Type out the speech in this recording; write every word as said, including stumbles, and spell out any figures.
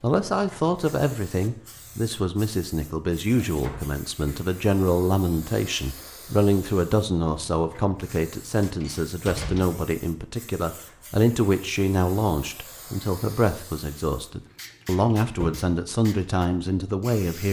Unless I thought of everything, this was Missus Nickleby's usual commencement of a general lamentation, running through a dozen or so of complicated sentences addressed to nobody in particular, and into which she now launched until her breath was exhausted. Long afterwards, and at sundry times, into the way of hearing